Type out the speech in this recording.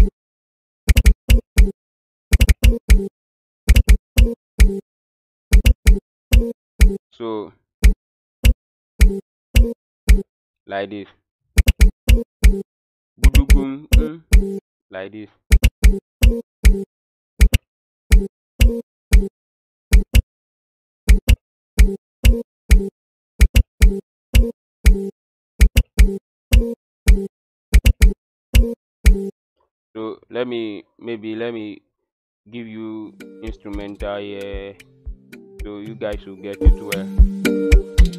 So like this, like this. So let me give you instrumental here so you guys will get it well.